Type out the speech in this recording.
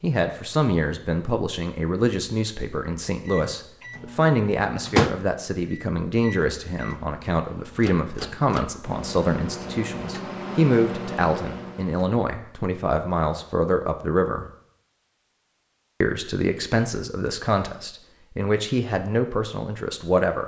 He had for some years been publishing a religious newspaper in St. Louis, but finding the atmosphere of that city becoming dangerous to him on account of the freedom of his comments upon Southern institutions, he moved to Alton, in Illinois, 25 miles further up the river. To the expenses of this contest, in which he had no personal interest whatever,